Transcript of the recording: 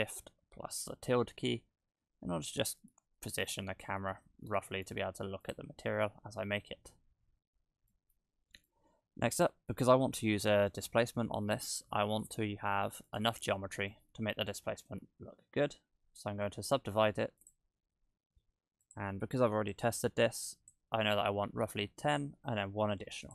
shift plus the tilde key in order to just position the camera roughly to be able to look at the material as I make it. Next up, because I want to use a displacement on this, I want to have enough geometry to make the displacement look good. So I'm going to subdivide it. And because I've already tested this, I know that I want roughly 10 and then 1 additional.